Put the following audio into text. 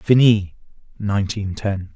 Finis, 1910.